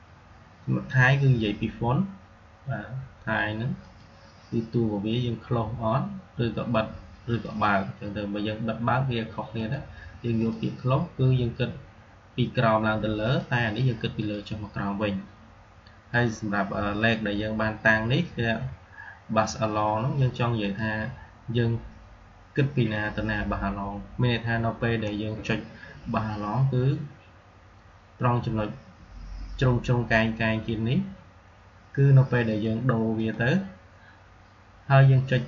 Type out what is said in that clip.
một thái gương dây phone và thái nữa từ tu của ví dụ close on rồi có bật rồi có bài từ từ bây giờ bật báo việc học này đó dừng vô việc close cứ dừng kịch bị cào làm từ lớn ta để dừng kịch bị lừa cho một cào bình hay là leg để dân ban tăng nít bus along nó dân trong vậy tha dân kịch bị nào từ nào bà lòng mình tha nó p để dân cho bà nó cứ trong chừng nội trong cài kia nít cứ nó p để dân đồ về tới hơi dân cho